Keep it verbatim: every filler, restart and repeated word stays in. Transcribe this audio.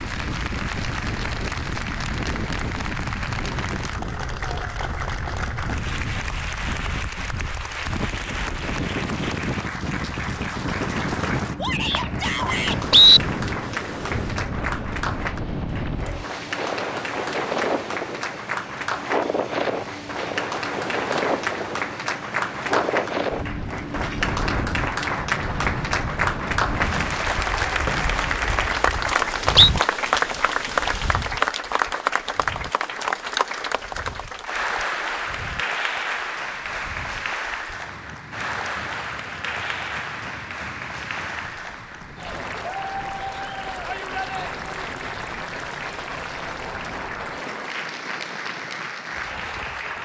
(no speech)